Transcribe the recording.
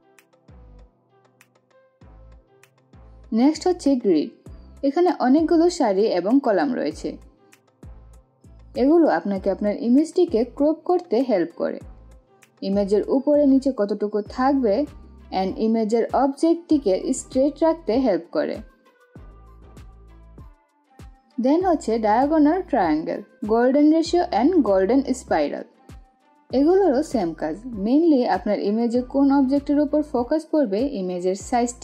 Next হচ্ছে grid. এখানে অনেকগুলো সারি এবং কলাম রয়েছে। এগুলো আপনাকে আপনার ইমেজটিকে ক্রপ করতে হেল্প করে। ইমেজের উপরে নিচে কতটুকু থাকবে এন্ড ইমেজের অবজেক্টটিকে স্ট্রেট রাখতে হেল্প করে। দেন হচ্ছে diagonal triangle, golden ratio and golden spiral. এগুলোরও same কাজ। মেইনলি আপনার ইমেজে কোন অবজেক্টের উপর ফোকাস করবে, ইমেজের সাইজ